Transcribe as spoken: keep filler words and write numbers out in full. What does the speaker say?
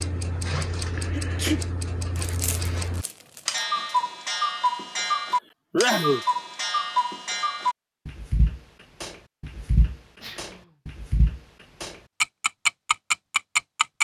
(no speech)